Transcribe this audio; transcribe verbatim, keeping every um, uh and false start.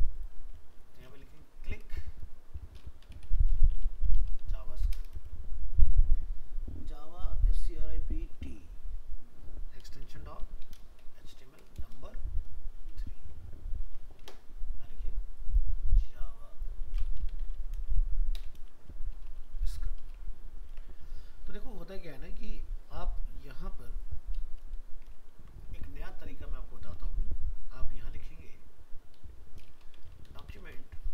यहाँ पे लिखेंगे click JavaScript, Java S C R I P T extension dot H T M L number three, लिखिए जावा script. तो देखो होता क्या है ना कि आप यहाँ पर एक नया तरीका मैं आपको बताता हूँ। आप यहाँ लिखेंगे डॉक्यूमेंट